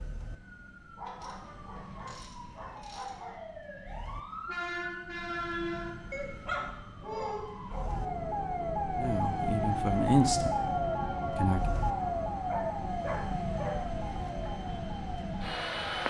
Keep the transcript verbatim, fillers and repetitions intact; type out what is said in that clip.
For an instant, can I